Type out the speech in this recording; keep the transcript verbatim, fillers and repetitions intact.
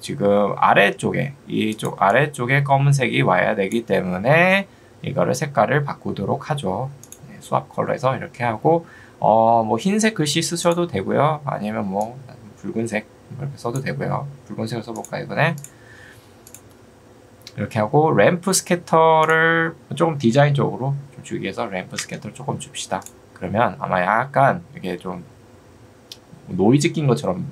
지금 아래쪽에 이쪽 아래쪽에 검은색이 와야 되기 때문에 이거를 색깔을 바꾸도록 하죠. 네, 스왑 컬러에서 이렇게 하고 어, 뭐 흰색 글씨 쓰셔도 되고요. 아니면 뭐 붉은색 이렇게 써도 되고요. 붉은색을 써볼까 이번에. 이렇게 하고 램프 스캐터를 조금 디자인적으로 좀 주기 위해서 램프 스캐터를 조금 줍시다. 그러면 아마 약간 이게 좀 노이즈 낀 것처럼